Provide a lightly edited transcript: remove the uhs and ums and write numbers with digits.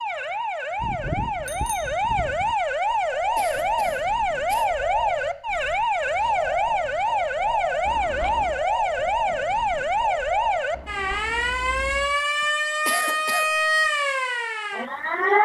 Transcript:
(no speech)